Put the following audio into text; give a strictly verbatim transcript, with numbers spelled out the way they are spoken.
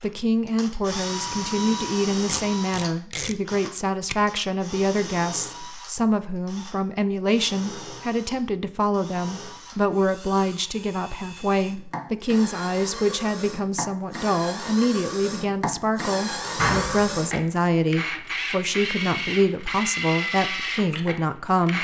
The King and Porthos continued to eat in the same manner, to the great satisfaction of the other guests, some of whom, from emulation, had attempted to follow them, but were obliged to give up half way. The King's eyes, which had become somewhat dull, immediately began to sparkle with breathless anxiety, for she could not believe it possible that the King would not come.